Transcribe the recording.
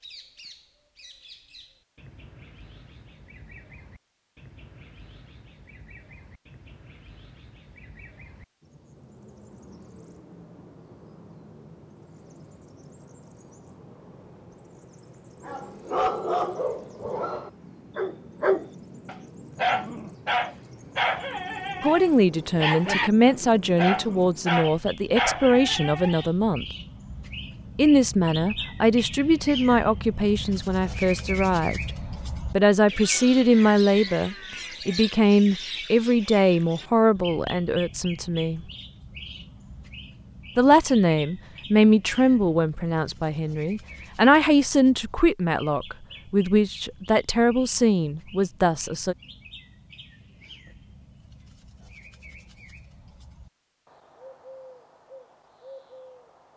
Accordingly determined to commence our journey towards the north at the expiration of another month. In this manner, I distributed my occupations when I first arrived, but as I proceeded in my labour, it became every day more horrible and irksome to me. The latter name made me tremble when pronounced by Henry, and I hastened to quit Matlock, with which that terrible scene was thus associated.